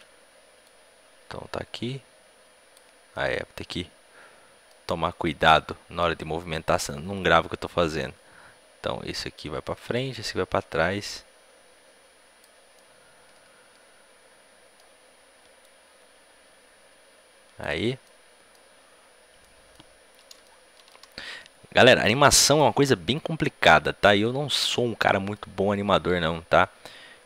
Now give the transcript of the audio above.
Então tá aqui. Aí é, tem que tomar cuidado na hora de movimentar, não grava o que eu tô fazendo. Então esse aqui vai pra frente, esse vai pra trás. Aí. Galera, a animação é uma coisa bem complicada, tá? Eu não sou um cara muito bom animador não, tá?